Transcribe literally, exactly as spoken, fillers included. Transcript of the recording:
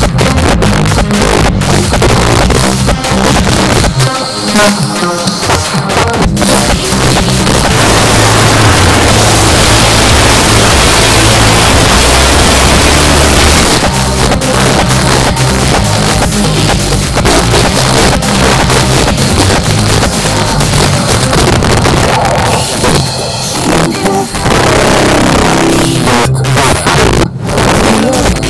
(no speech)